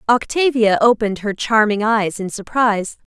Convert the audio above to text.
Octavia opened her charming eyes in surprise.